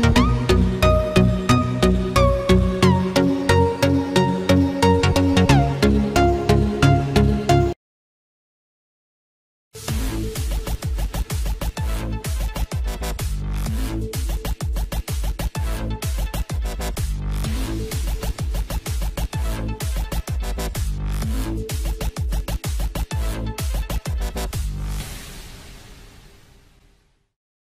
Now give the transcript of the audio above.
(no speech)